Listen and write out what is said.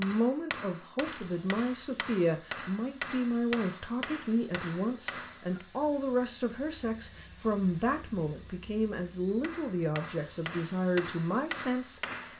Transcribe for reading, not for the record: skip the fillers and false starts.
moment of hope that my Sophia might be my wife toppled me at once, and all the rest of her sex from that moment became as little the objects of desire to my sense